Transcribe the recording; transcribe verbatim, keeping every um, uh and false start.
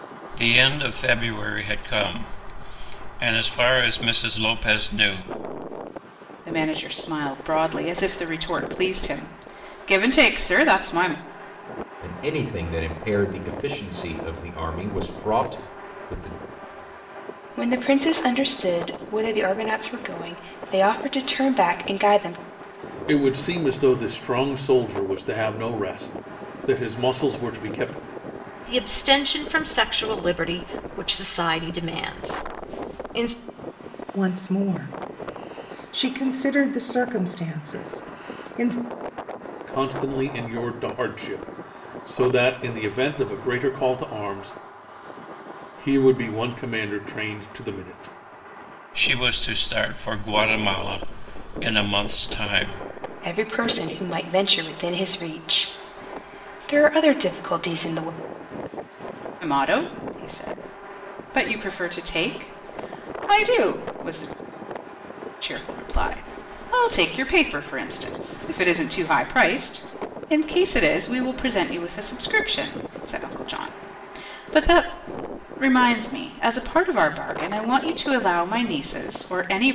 The end of February had come, and as far as Missus Lopez knew. The manager smiled broadly, as if the retort pleased him. Give and take, sir, that's mine. And anything that impaired the efficiency of the army was fraught with the... When the princes understood whither the Argonauts were going, they offered to turn back and guide them. It would seem as though this strong soldier was to have no rest, that his muscles were to be kept... The abstention from sexual liberty which society demands. In... Once more, she considered the circumstances. In... Constantly inured to hardship, so that in the event of a greater call to arms, he would be one commander trained to the minute. She was to start for Guatemala in a month's time. Every person who might venture within his reach. There are other difficulties in the world. A motto, he said. But you prefer to take? I do, was the cheerful reply. I'll take your paper, for instance, if it isn't too high priced. In case it is, we will present you with a subscription, said Uncle John. But that reminds me, as a part of our bargain, I want you to allow my nieces, or any